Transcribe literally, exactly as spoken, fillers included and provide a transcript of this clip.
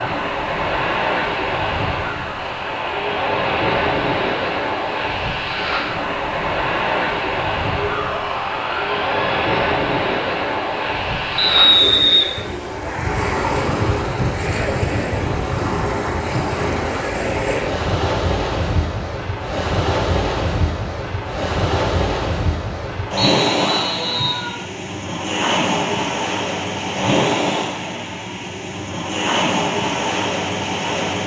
(no speech)